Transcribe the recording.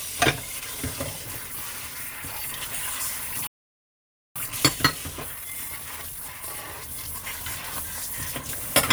(no speech)